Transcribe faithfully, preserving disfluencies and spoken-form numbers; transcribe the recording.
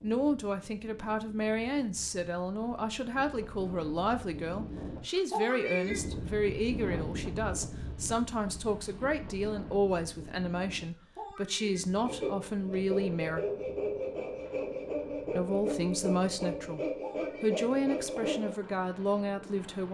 Nor do I think it a part of Marianne's, said Eleanor. I should hardly call her a lively girl. She is very earnest, very eager in all she does, sometimes talks a great deal and always with animation, but she is not often really merry. Of all things the most natural. Her joy and expression of regard long outlived her